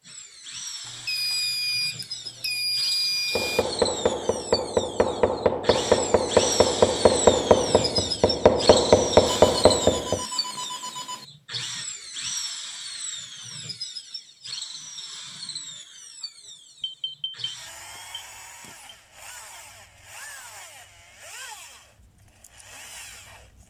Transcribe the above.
(no speech)